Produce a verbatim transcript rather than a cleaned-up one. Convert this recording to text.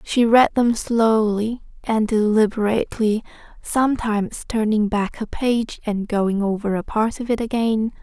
She read them slowly and deliberately, sometimes turning back a page and going over a part of it again,